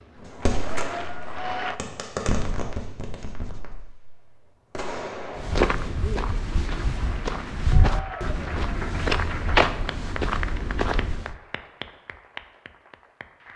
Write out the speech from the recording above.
(no speech)